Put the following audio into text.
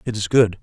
It is good.